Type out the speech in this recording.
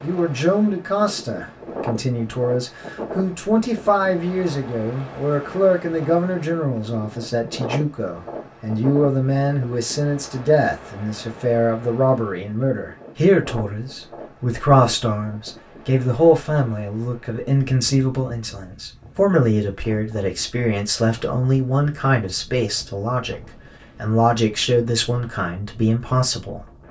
"You are Joam Dacosta," continued Torres, "who 25 years ago were a clerk in the Governor General's office at Tijuco. And you are the man who was sentenced to death in this affair of the robbery and murder." Here Torres, with crossed arms, gave the whole family a look of inconceivable insolence. Formerly it appeared that experience left only one kind of space to logic, and logic showed this one kind to be impossible.